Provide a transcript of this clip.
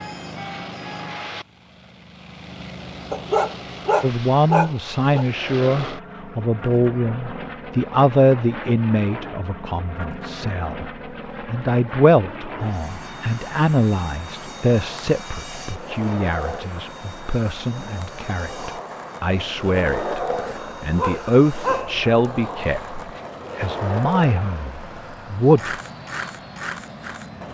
With one the cynosure of a ballroom, the other the inmate of a convent cell, and I dwelt on and analyzed their separate peculiarities of person and character. I swear it, and the oath shall be kept, as my home would